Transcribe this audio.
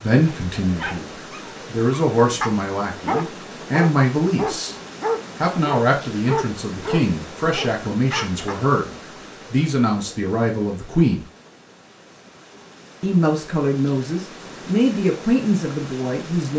Then continued he, there is a horse for my lackey, and my valise. Half an hour after the entrance of the king, fresh acclamations were heard. These announced the arrival of the queen. Ye mouse-colored noses, made the acquaintance of the boy whose